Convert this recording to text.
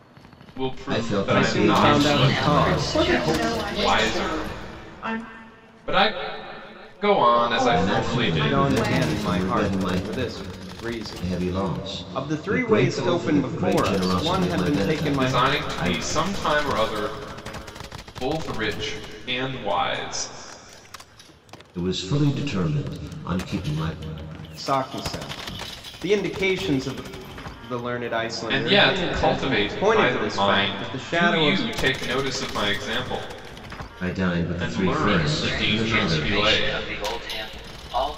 We'll prove that I soon found out the cause. Wiser. But I go on as I normally do. I don't understand my heart for this reason. Heavy loss. Of the 3 ways open before us, one had been taken by designing to be sometime or other both rich and wise. It was fully determined on keeping my blood. Saki said. The indications of the learned Icelander and yet cultivate either mind. Do you take notice of my example? I dined with the 3 friends. The dangers we lay. All